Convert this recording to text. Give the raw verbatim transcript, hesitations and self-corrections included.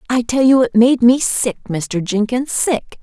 I tell you, it made me sick, Mister Jenkins, sick.